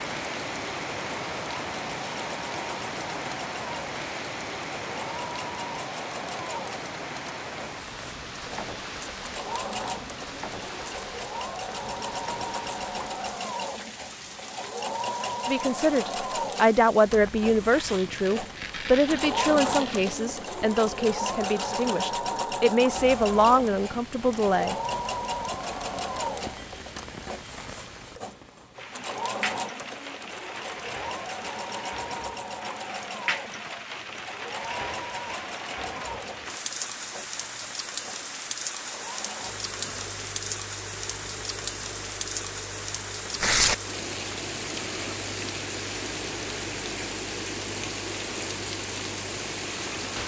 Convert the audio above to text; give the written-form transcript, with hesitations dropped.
Be considered. I doubt whether it be universally true, but if it be true in some cases, and those cases can be distinguished, it may save a long and uncomfortable delay.